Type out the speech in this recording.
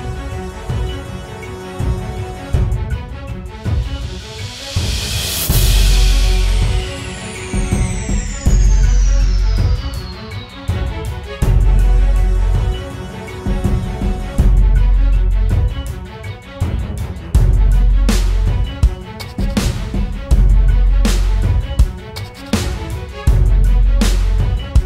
(no speech)